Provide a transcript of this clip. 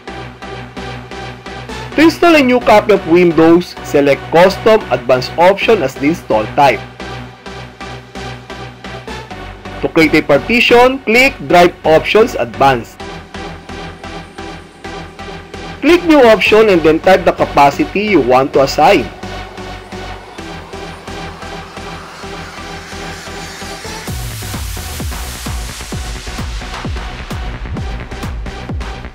To install a new copy of Windows, select Custom Advanced option as the install type. To create a partition, click Drive Options Advanced. Click New Option and then type the capacity you want to assign.